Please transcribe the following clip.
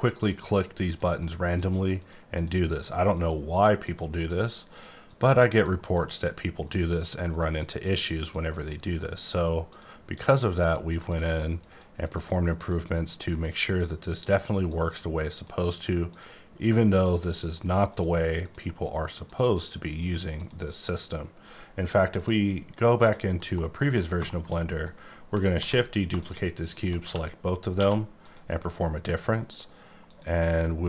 quickly click these buttons randomly and do this. I don't know why people do this, but I get reports that people do this and run into issues whenever they do this. So because of that, we've went in and performed improvements to make sure that this definitely works the way it's supposed to, even though this is not the way people are supposed to be using this system. In fact, if we go back into a previous version of Blender, we're going to shift deduplicate this cube, select both of them, and perform a difference. And